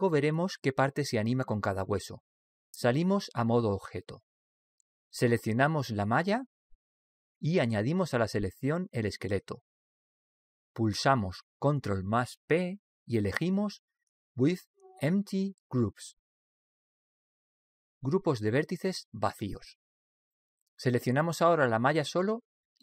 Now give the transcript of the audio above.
casco veremos qué parte se anima con cada hueso. Salimos a modo objeto. Seleccionamos la malla y añadimos a la selección el esqueleto. Pulsamos Ctrl más P y elegimos With Empty Groups. Grupos de vértices vacíos. Seleccionamos ahora la malla solo